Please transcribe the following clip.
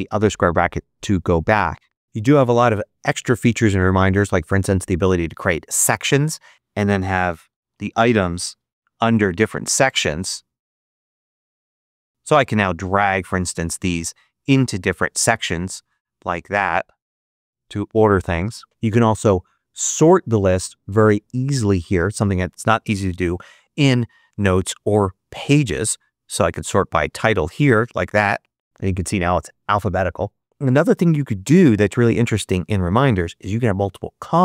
the other square bracket to go back. You do have a lot of extra features and reminders, like for instance, the ability to create sections and then have the items under different sections. So I can now drag, for instance, these into different sections like that to order things. You can also sort the list very easily here, something that's not easy to do in Notes or Pages. So I could sort by title here like that. And you can see now it's alphabetical. Another thing you could do that's really interesting in Reminders is you can have multiple columns.